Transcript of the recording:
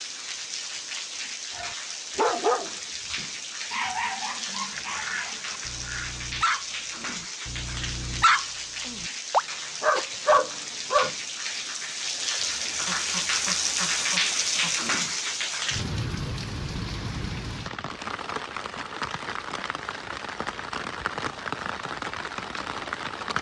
(no speech)